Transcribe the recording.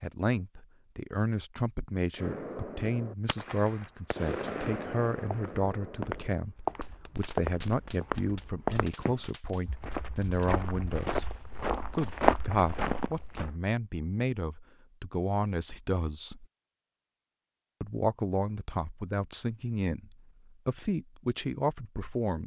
At length the earnest trumpet major obtained Mrs. Garland's consent to take her and her daughter to the camp, which they had not yet viewed from any closer point than their own windows. Good God! what can a man be made of to go on as he does? He could walk along the top without sinking in, a feat which he often performed